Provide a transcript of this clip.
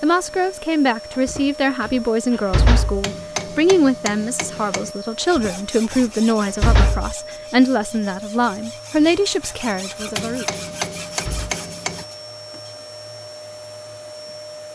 The Musgroves came back to receive their happy boys and girls from school, bringing with them Mrs. Harville's little children to improve the noise of Uppercross and lessen that of Lyme. Her ladyship's carriage was a barouche.